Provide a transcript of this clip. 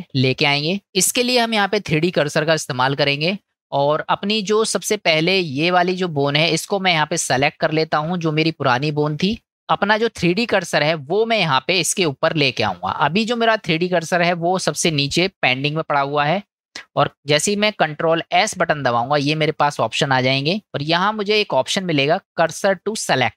लेके आएंगे। इसके लिए हम यहाँ पे 3D कर्सर का इस्तेमाल करेंगे और अपनी जो सबसे पहले ये वाली जो बोन है इसको मैं यहाँ पे सेलेक्ट कर लेता हूँ, जो मेरी पुरानी बोन थी। अपना जो 3D कर्सर है वो मैं यहाँ पे इसके ऊपर लेके आऊँगा। अभी जो मेरा 3D कर्सर है वो सबसे नीचे पेंडिंग में पड़ा हुआ है और जैसे ही मैं Ctrl+S बटन दबाऊंगा ये मेरे पास ऑप्शन आ जाएंगे और यहाँ मुझे एक ऑप्शन मिलेगा कर्सर टू सेलेक्ट।